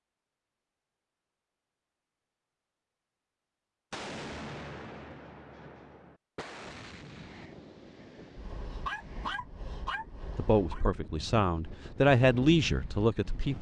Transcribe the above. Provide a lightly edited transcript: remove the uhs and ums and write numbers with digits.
The boat was perfectly sound, that I had leisure to look at the people